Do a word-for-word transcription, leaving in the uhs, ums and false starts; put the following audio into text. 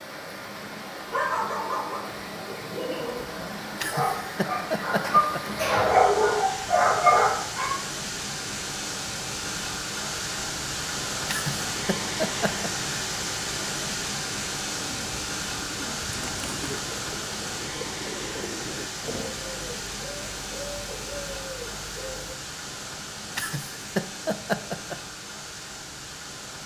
(no speech)